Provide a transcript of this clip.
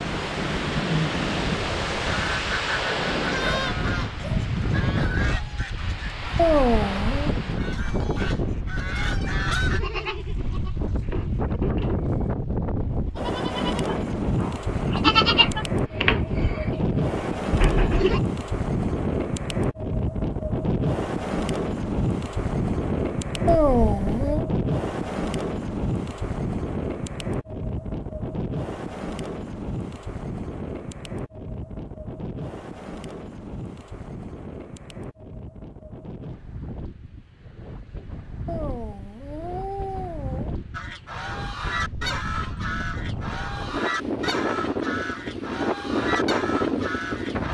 (no speech)